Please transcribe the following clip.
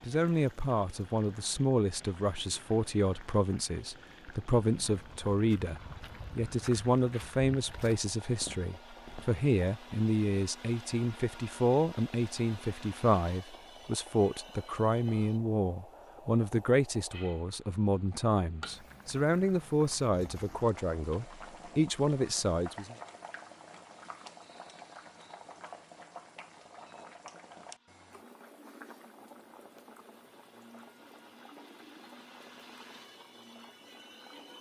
It is only a part of one of the smallest of Russia's 40-odd provinces, the province of Taurida, yet it is one of the famous places of history, for here, in the years 1854 and 1855, was fought the Crimean War, one of the greatest wars of modern times. Surrounding the four sides of a quadrangle, each one of its sides was